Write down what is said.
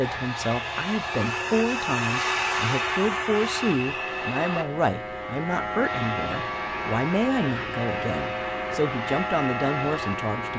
said to himself, "I've been 4 times, I have killed 4 Sioux, and I am all right. I am not hurt anywhere. Why may I not go again?" So he jumped on the dun horse and charged